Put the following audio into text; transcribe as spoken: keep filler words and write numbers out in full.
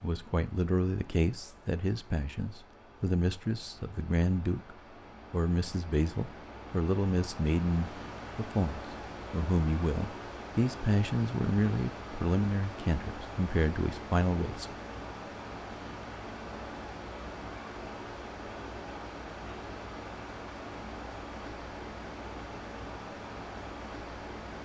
It was quite literally the case that his passions for the mistress of the Grand Duke, or Missus Basil, or little Miss Maiden of Florence, or whom you will, these passions were merely preliminary canters compared to his final waltz.